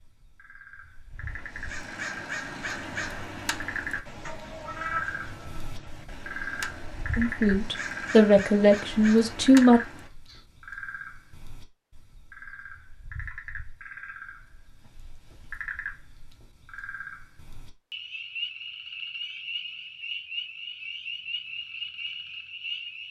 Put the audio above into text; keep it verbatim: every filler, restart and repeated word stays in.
Conclude. The recollection was too much.